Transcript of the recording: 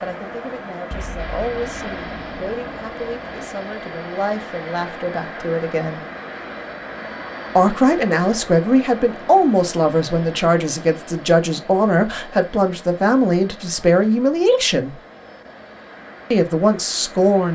But I can think of it now just as I always see, waiting happily for the summer to bring life and laughter back to it again. Arkwright and Alice Gregory had been almost lovers when the charges against the judge's honor had plunged the family into despair and humiliation. He of the once scorned